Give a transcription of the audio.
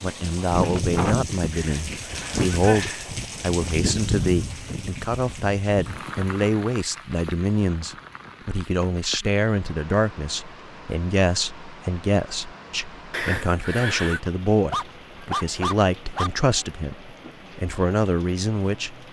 But an thou obey not my bidding, behold, I will hasten to thee, and cut off thy head, and lay waste thy dominions. But he could only stare into the darkness, and guess, and confidentially to the boy, because he liked and trusted him, and for another reason which,